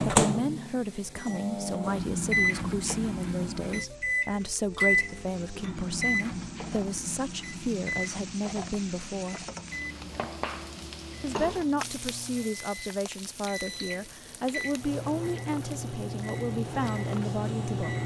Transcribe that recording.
But when men heard of his coming, so mighty a city was Clusium in those days, and so great the fame of King Porsena, there was such fear as had never been before. It is better not to pursue these observations farther here, as it would be only anticipating what will be found in the body of the book.